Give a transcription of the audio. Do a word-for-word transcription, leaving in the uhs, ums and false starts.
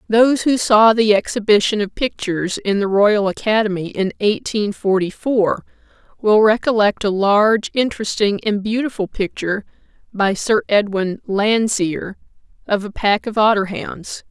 Those who saw the exhibition of pictures in the Royal Academy in eighteen forty-four will recollect a large, interesting, and beautiful picture by Sir Edwin Landseer of a pack of otter hounds.